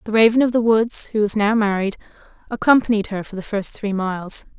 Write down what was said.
The Raven of the Woods, who was now married, accompanied her for the first 3 miles.